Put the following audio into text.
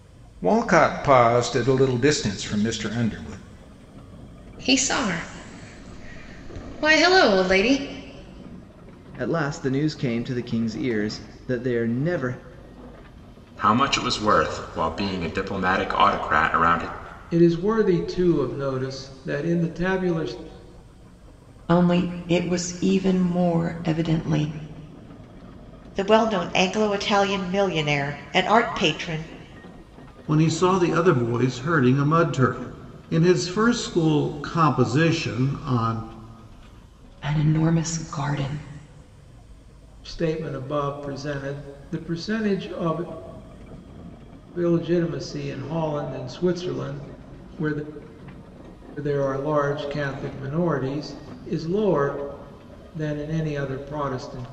Walcott paused at a little distance from Mr. Underwood. He saw her. Why, hello, old lady. At last the news came to the king's ears that there never... How much it was worth while being a diplomatic autocrat around it. It is worthy, too, of notice that in the tabular... Only it was even more evidently. The well-known Anglo-Italian millionaire, an art patron. When he saw the other boys herding a mud turtle. In his first school composition on an enormous garden. Statement above presented the percentage of illegitimacy in Holland and Switzerland, where there are large Catholic minorities, is lower than in any other Protestant